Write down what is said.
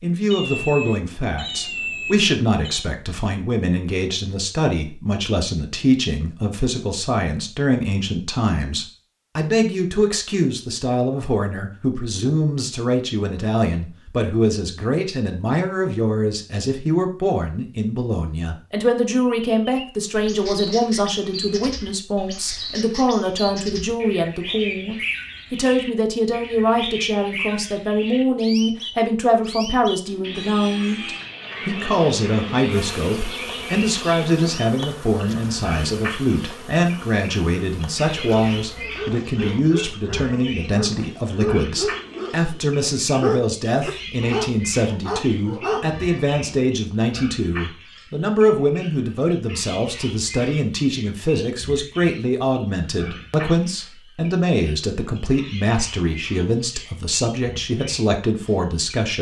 In view of the foregoing facts, we should not expect to find women engaged in the study, much less in the teaching, of physical science during ancient times. I beg you to excuse the style of a foreigner who presumes to write you in Italian, but who is as great an admirer of yours as if he were born in Bologna. And when the jury came back, the stranger was at once ushered into the witness box, and the coroner turned to the jury and the court. He told me that he had only arrived at Charing Cross that very morning, having travelled from Paris during the night. He calls it a hydroscope, and describes it as having the form and size of a flute, and graduated in such wise that it can be used for determining the density of liquids. After Mrs. Somerville's death in 1872, at the advanced age of 92, the number of women who devoted themselves to the study and teaching of physics was greatly augmented, eloquence, and amazed at the complete mastery she evinced of the subject she had selected for discussion.